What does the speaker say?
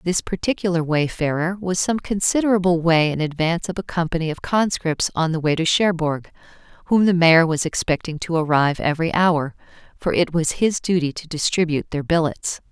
This particular wayfarer was some considerable way in advance of a company of conscripts on the way to Cherbourg, whom the mayor was expecting to arrive every hour, for it was his duty to distribute their billets.